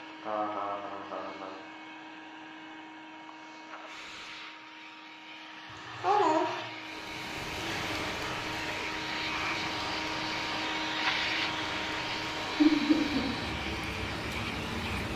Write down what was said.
(no speech)